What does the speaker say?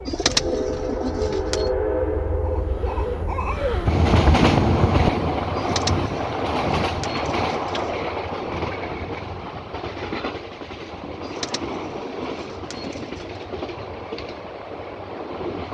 (no speech)